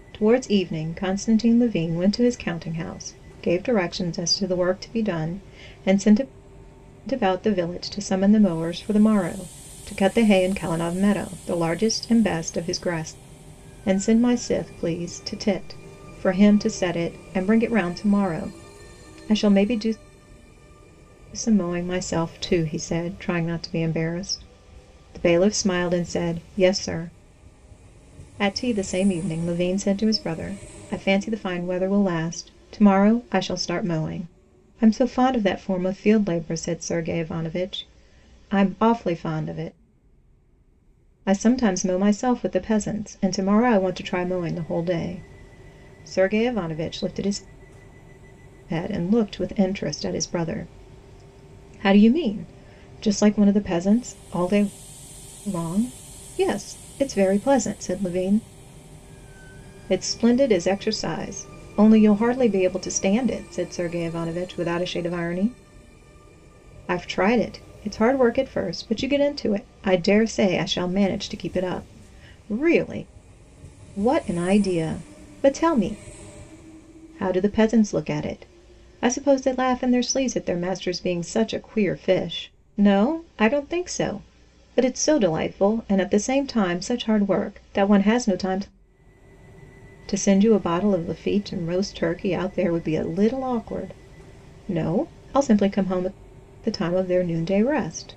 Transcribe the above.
Towards evening Konstantin Levin went to his counting-house, gave directions as to the work to be done, and sent about the village to summon the mowers for the morrow, to cut the hay in Kalinov meadow, the largest and best of his grass. "And send my scythe, please, to Tit, for him to set it, and bring it round tomorrow. I shall maybe do some mowing myself too," he said, trying not to be embarrassed. The bailiff smiled and said, "Yes, sir." At tea the same evening, Levin said to his brother, "I fancy the fine weather will last. Tomorrow I shall start mowing." "I'm so fond of that form of field labor," said Sergey Ivanovitch. "I'm awfully fond of it. I sometimes mow myself with the peasants, and tomorrow I want to try mowing the whole day." Sergey Ivanovitch lifted his head and looked with interest at his brother. "How do you mean? Just like one of the peasants, all day long?" "Yes, it's very pleasant," said Levin. "It's splendid as exercise, only you'll hardly be able to stand it," said Sergey Ivanovitch without a shade of irony. "I've tried it. It's hard work at first, but you get into it. I dare say I shall manage to keep it up." "Really? What an idea! But tell me, how do the peasants look at it? I suppose they laugh in their sleeves at their master's being such a queer fish." "No, I don't think so. But it's so delightful, and at the same time such hard work, that one has no time to send you a bottle of Lafitte and roast turkey out there would be a little awkward." "No, I'll simply come home at the time of their noonday rest.